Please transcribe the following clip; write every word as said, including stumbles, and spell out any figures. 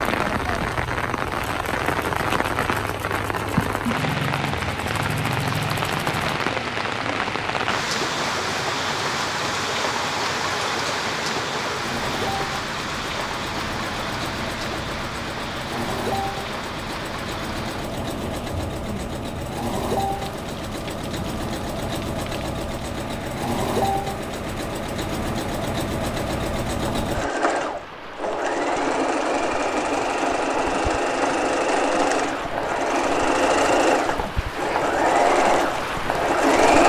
(no speech)